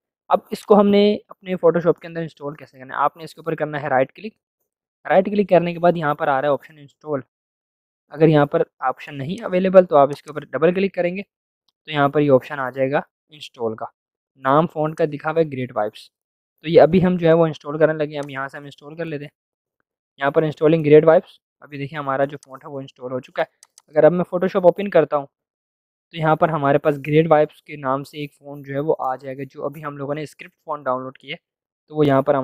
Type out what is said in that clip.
अब इसको हमने अपने फ़ोटोशॉप के अंदर इंस्टॉल कैसे करना है, आपने इसके ऊपर करना है राइट क्लिक करने के बाद यहाँ पर आ रहा है ऑप्शन इंस्टॉल। अगर यहाँ पर ऑप्शन नहीं अवेलेबल तो आप इसके ऊपर डबल क्लिक करेंगे तो यहाँ पर ये ऑप्शन आ जाएगा इंस्टॉल का। नाम फ़ॉन्ट का दिखा हुआ है ग्रेट वाइब्स, तो ये अभी हम जो है वो इंस्टॉल करने लगे हैं। अब यहाँ से हम इंस्टॉल कर लेते हैं। यहाँ पर इंस्टॉलिंग ग्रेट वाइब्स, अभी देखिए हमारा जो फ़ॉन्ट है वो इंस्टॉल हो चुका है। अगर अब मैं फ़ोटोशॉप ओपन करता हूँ तो यहाँ पर हमारे पास ग्रेट वाइब्स के नाम से एक फ़ॉन्ट जो है वो आ जाएगा, जो अभी हम लोगों ने स्क्रिप्ट फ़ॉन्ट डाउनलोड किया है, तो वो यहाँ पर